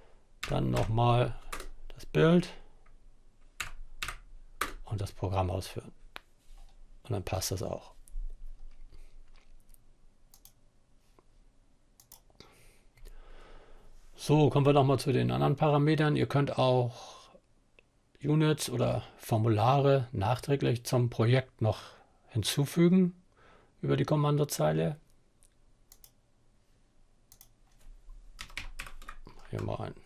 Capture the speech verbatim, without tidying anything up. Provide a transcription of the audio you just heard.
Dann nochmal das Bild und das Programm ausführen. Und dann passt das auch. So, kommen wir nochmal zu den anderen Parametern. Ihr könnt auch Units oder Formulare nachträglich zum Projekt noch hinzufügen über die Kommandozeile. Hier mal ein